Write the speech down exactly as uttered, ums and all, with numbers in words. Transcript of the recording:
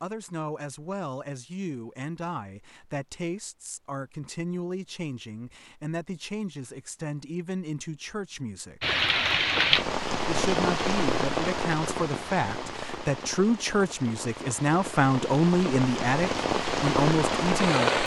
others know as well as you and I that tastes are continually changing and that the changes extend even into church music. It should not be that it accounts for the fact that true church music is now found only in the attic and almost eaten up